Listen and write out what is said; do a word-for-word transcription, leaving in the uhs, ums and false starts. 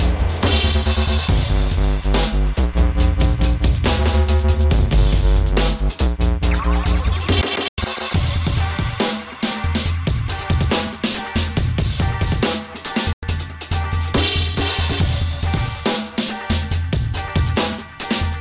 (no speech)